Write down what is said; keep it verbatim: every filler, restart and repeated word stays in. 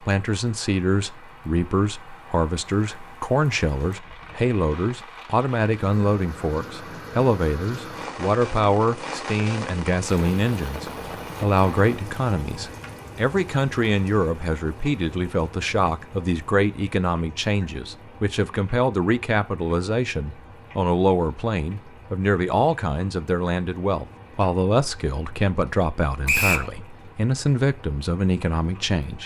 planters and seeders, reapers, harvesters, corn shellers, hay loaders, automatic unloading forks, elevators, water power, steam, and gasoline engines allow great economies. Every country in Europe has repeatedly felt the shock of these great economic changes, which have compelled the recapitalization on a lower plane of nearly all kinds of their landed wealth, while the less skilled can but drop out entirely, innocent victims of an economic change.